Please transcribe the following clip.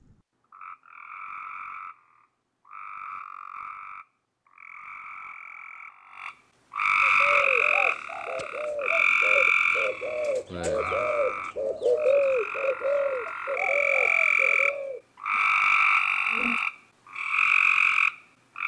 (no speech)